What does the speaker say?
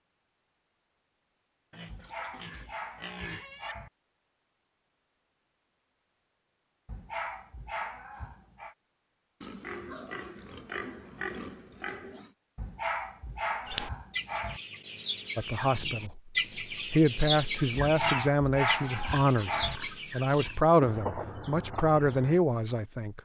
At the hospital. He had passed his last examination with honors, and I was proud of him, much prouder than he was, I think.